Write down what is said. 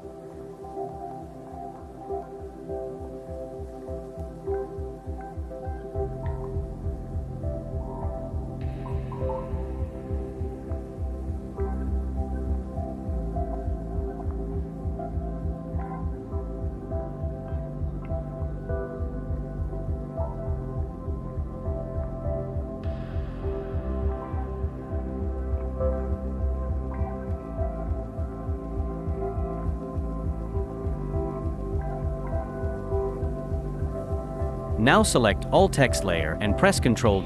Now select all text layer and press Ctrl